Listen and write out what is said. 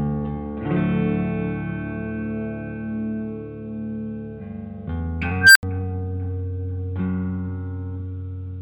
(no speech)